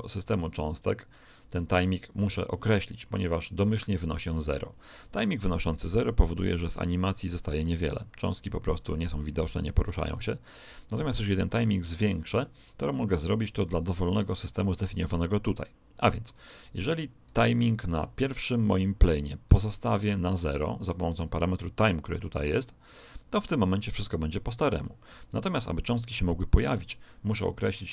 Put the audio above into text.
systemu cząstek ten timing muszę określić, ponieważ domyślnie wynosi on 0. Timing wynoszący 0 powoduje, że z animacji zostaje niewiele. Cząstki po prostu nie są widoczne, nie poruszają się. Natomiast jeżeli ten timing zwiększę, to mogę zrobić to dla dowolnego systemu zdefiniowanego tutaj. A więc, jeżeli timing na pierwszym moim plane pozostawię na 0 za pomocą parametru time, który tutaj jest, to w tym momencie wszystko będzie po staremu. Natomiast, aby cząstki się mogły pojawić, muszę określić